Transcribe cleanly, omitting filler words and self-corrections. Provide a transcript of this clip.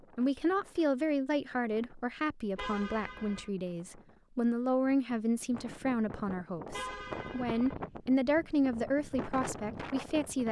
and we cannot feel very light-hearted or happy upon black wintry days, when the lowering heavens seem to frown upon our hopes, when, in the darkening of the earthly prospect, we fancy that